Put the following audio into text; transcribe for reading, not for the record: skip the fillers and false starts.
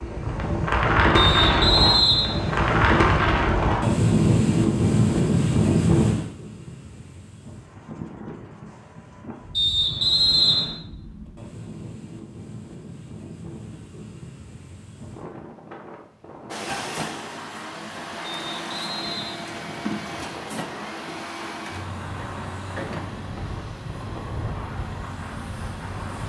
(no speech)